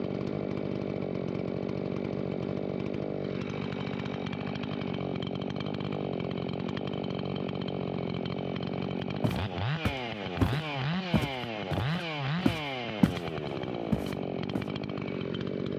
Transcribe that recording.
(no speech)